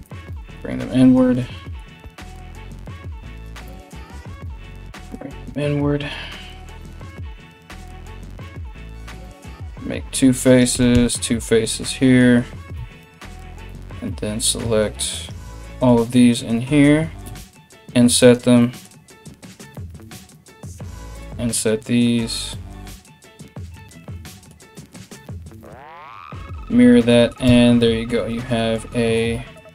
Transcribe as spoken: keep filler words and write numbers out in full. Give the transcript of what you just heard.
Bring them inward. Bring them inward. Make two faces, two faces here. And then select all of these in here and set them. And set these. Mirror that, and there you go. You have a